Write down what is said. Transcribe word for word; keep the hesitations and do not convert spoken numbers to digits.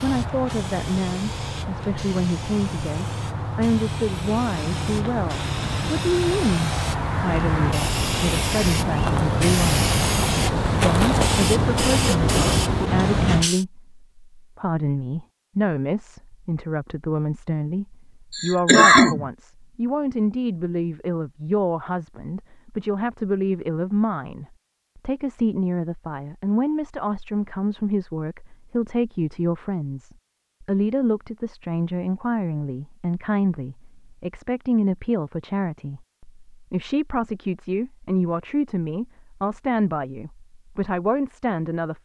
When I thought of that man, especially when he came today, I understood why too well. What do you mean? cried Anita, with a sudden flash of her blue eyes. Then, as if reproaching herself, she added kindly, "Pardon me." "No, miss," interrupted the woman sternly. "You are right for once. You won't indeed believe ill of your husband, but you'll have to believe ill of mine. Take a seat nearer the fire, and when Mister Ostrom comes from his work, he'll take you to your friends." Alida looked at the stranger inquiringly and kindly, expecting an appeal for charity. "If she prosecutes you, and you are true to me, I'll stand by you. But I won't stand another